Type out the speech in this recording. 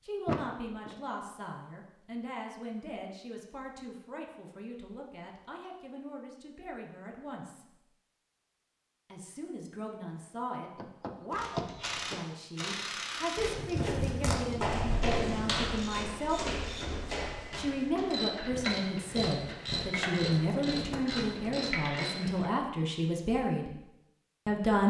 She will not be much loss, sire, and as, when dead, she was far too frightful for you to look at, I have given orders to bury her at once." As soon as Grognon saw it, "What?" cried she. "Has this creature the impudence to be better mounted than myself?" She remembered what Percinet had said, that she would never return to the fairy palace until after she was buried. "Have done?"